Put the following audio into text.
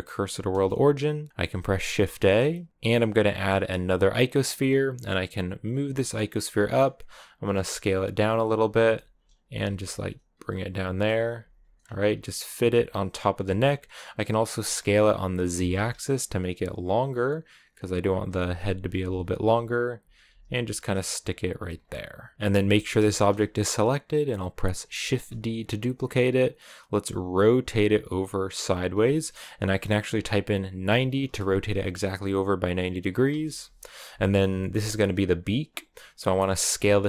cursor to world origin. I can press Shift A, and I'm going to add another icosphere, and I can move this icosphere up. I'm going to scale it down a little bit and just like bring it down there. All right, just fit it on top of the neck. I can also scale it on the Z-axis to make it longer, because I do want the head to be a little bit longer, and just kind of stick it right there. And then make sure this object is selected, and I'll press Shift D to duplicate it. Let's rotate it over sideways, and I can actually type in 90 to rotate it exactly over by 90 degrees. And then this is going to be the beak, so I want to scale this